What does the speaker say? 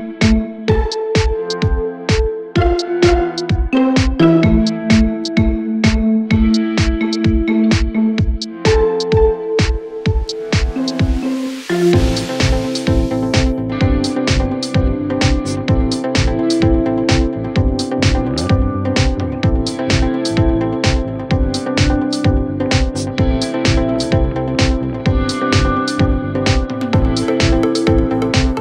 (no speech)